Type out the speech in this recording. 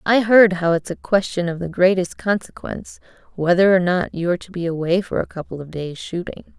I heard how it's a question of the greatest consequence whether or not you're to be away for a couple of days shooting.